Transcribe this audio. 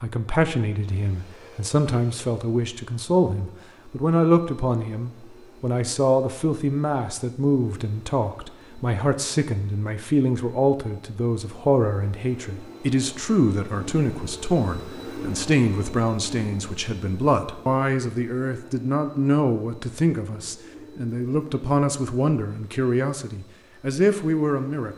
I compassionated him, and sometimes felt a wish to console him. But when I looked upon him, when I saw the filthy mass that moved and talked, my heart sickened, and my feelings were altered to those of horror and hatred. It is true that our tunic was torn, and stained with brown stains which had been blood. The eyes of the earth did not know what to think of us, and they looked upon us with wonder and curiosity, as if we were a miracle.